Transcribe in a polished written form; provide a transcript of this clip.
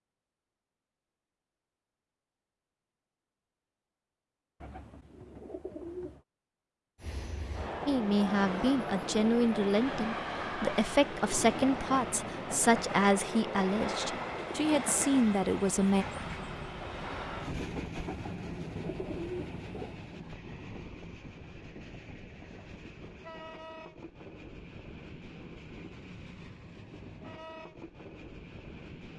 He may have been a genuine relenting, the effect of second thoughts, such as he alleged. She had seen that it was a man.